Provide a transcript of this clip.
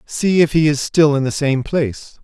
See if he is still in the same place.